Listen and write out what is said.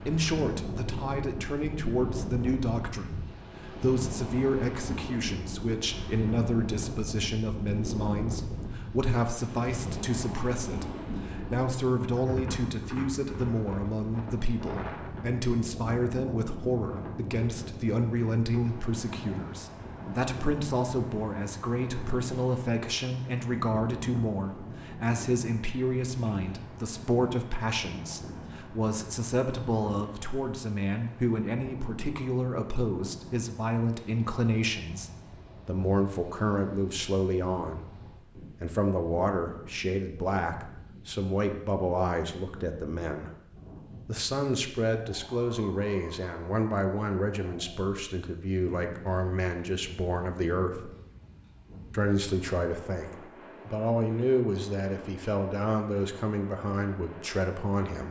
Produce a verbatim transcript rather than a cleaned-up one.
In short, the tide turning towards the new doctrine, those severe executions which, in another disposition of men's minds, would have sufficed to suppress it, now served only to diffuse it the more among the people, and to inspire them with horror against the unrelenting persecutors. That prince also bore as great personal affection and regard to more, as his imperious mind, the sport of passions, was susceptible of towards a man who in any particular opposed his violent inclinations. The mournful current moved slowly on, and from the water, shaded black, some white bubble eyes looked at the men. The sun spread disclosing rays, and one by one regiments burst into view like armed men just born of the earth. Strenuously tried to think, but all he knew was that if he fell down, those coming behind would tread upon him.